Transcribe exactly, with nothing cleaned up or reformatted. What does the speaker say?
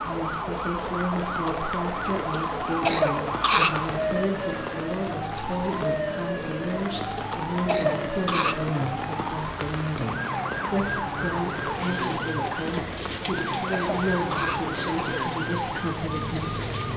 On the second floor, he saw a plaster on the stairway, and on the third, the floor was torn by concierge and by a porter owner across the landing. West glanced anxiously at her. He displayed no appreciation for the discomforted him.